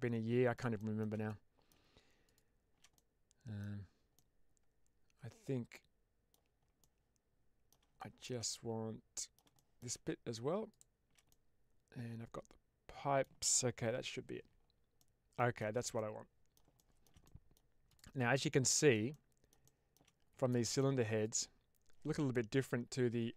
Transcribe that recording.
been a year. I can't even remember now. I think I just want this bit as well. And I've got the pipes. Okay, that should be it. Okay, that's what I want. Now, as you can see from these cylinder heads, look a little bit different to the